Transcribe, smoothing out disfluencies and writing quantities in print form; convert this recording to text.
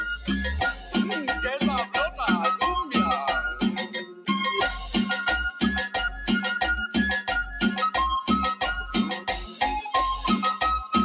(no speech)